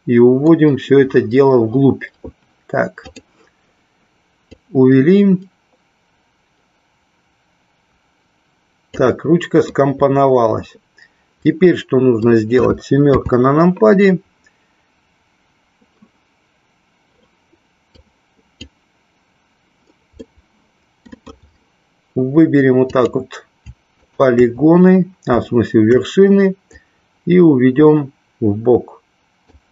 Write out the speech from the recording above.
и уводим все это дело вглубь. Так, увели. Так, ручка скомпоновалась. Теперь что нужно сделать? Семерка на нампаде. Выберем вот так вот полигоны, в смысле вершины, и уведем в бок.